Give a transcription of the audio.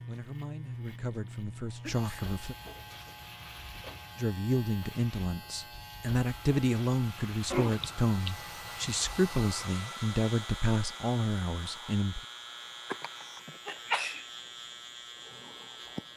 When her mind had recovered from the first shock of yielding to indolence, and that activity alone could restore its tone, she scrupulously endeavored to pass all her hours in